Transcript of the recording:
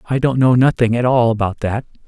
I don't know nothing at all about that.